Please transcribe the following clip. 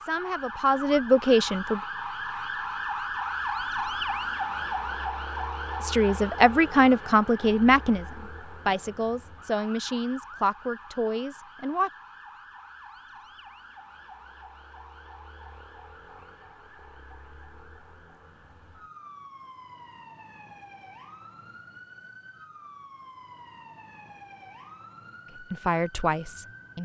Some have a positive vocation for mysteries of every kind of complicated mechanism: bicycles, sewing machines, clockwork toys, and watches. And fired twice.